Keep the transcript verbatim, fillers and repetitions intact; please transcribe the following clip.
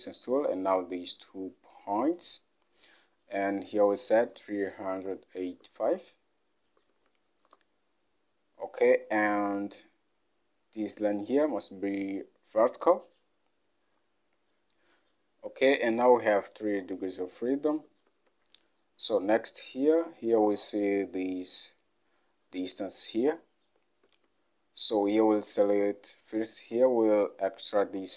tool, and now these two points, and here we set three hundred eighty-five. Okay, and this line here must be vertical. Okay, and now we have three degrees of freedom. So next here, here we see this distance here. So here we'll select first, here we'll extract this